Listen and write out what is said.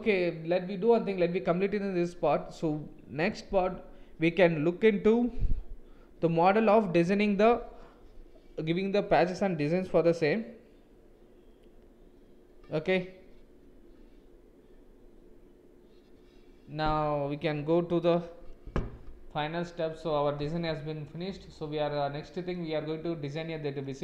Okay, let me do one thing. Let me complete in this part. So next part we can look into the model of designing the giving the patches and designs for the same. Okay, now we can go to the final step. So our design has been finished. So we are next thing we are going to design here that